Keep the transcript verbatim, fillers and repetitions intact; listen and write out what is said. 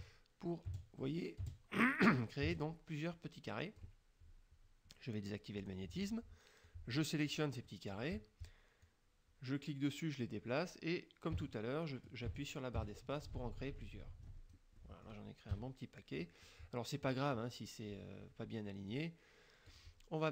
pour, vous voyez, créer donc plusieurs petits carrés. Je vais désactiver le magnétisme. Je sélectionne ces petits carrés. Je clique dessus, je les déplace. Et comme tout à l'heure, j'appuie sur la barre d'espace pour en créer plusieurs. Voilà, là j'en ai créé un bon petit paquet. Alors c'est pas grave hein, si c'est euh, pas bien aligné. On va